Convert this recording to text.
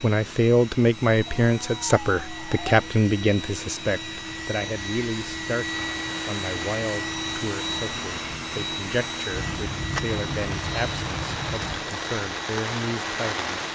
When I failed to make my appearance at supper, the captain began to suspect that I had really started on my wild tour southward, a conjecture which Sailor Ben's absence helped to confirm ere news tidings